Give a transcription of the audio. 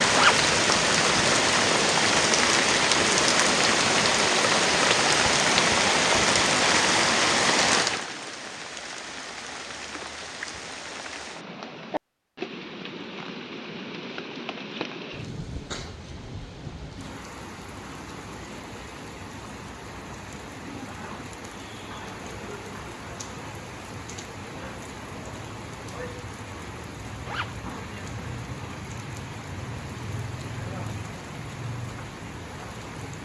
(no speech)